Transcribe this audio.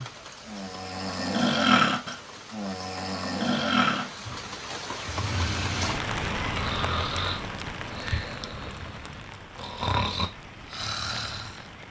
(no speech)